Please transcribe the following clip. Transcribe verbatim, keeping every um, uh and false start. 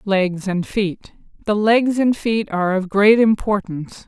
Legs and feet. The legs and feet are of great importance.